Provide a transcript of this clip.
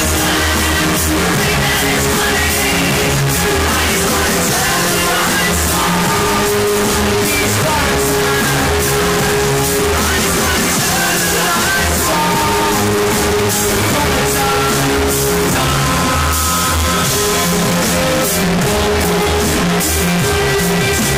(no speech)